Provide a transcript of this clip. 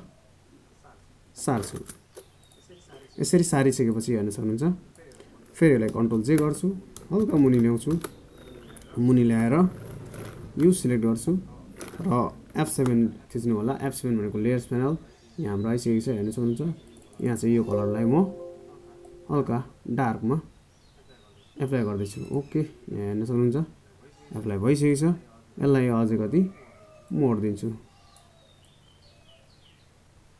सार्छु यसरी सारिसकेपछि हेर्न सक्नुहुन्छ फेरि यसलाई कन्ट्रोल जे गर्छु हल्का मुनि ल्याउँछु मुनि ल्याएर यो सिलेक्ट गर्छु र F7 थिच्नु होला F7 भनेको लेयर्स प्यानल यहाँ हाम्रो आइसकेको छ हेर्न सक्नुहुन्छ यहाँ चाहिँ यो कलरलाई म हल्का डार्कमा एप्लाई गर्दैछु ओके यहाँ हेर्न सक्नुहुन्छ एप्लाई भइसकेको छ यसलाई अझै कति मोड दिन्छु